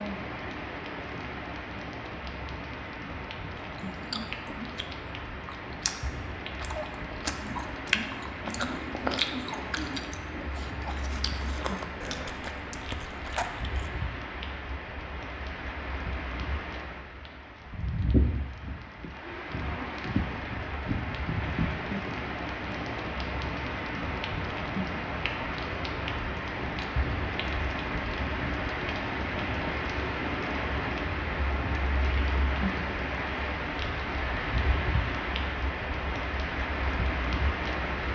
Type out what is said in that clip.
(no speech)